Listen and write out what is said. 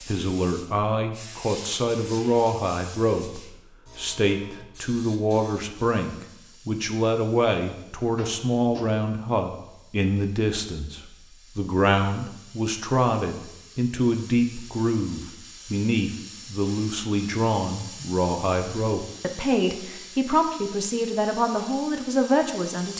His alert eye caught sight of a rawhide rope staked to the water's brink which led away toward a small round hut in the distance. The ground was trodden into a deep groove beneath the loosely drawn rawhide rope. It paid. He promptly perceived that upon the whole it was a virtuous undertaking.